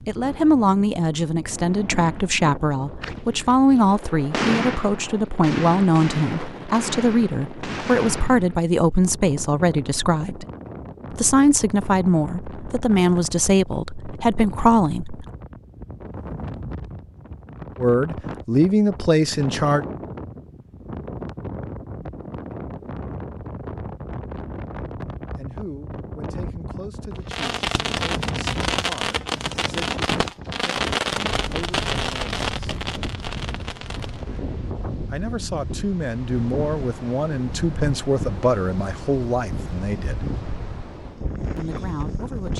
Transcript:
It led him along the edge of an extended tract of chaparral, which, following all three, he had approached at a point well known to him, as to the reader, where it was parted by the open space already described. The sign signified more, that the man was disabled, had been crawling. Word, leaving the place in chart. And who, when taken close to the chief, I never saw two men do more with 1 2 pence worth of butter in my whole life than they did. On the ground over which